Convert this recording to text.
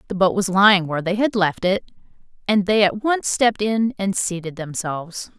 The boat was lying where they had left it, and they at once stepped in and seated themselves.